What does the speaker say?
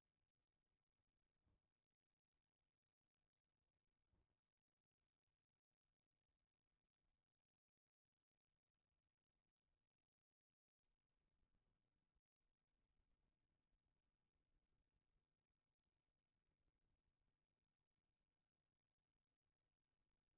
(no speech)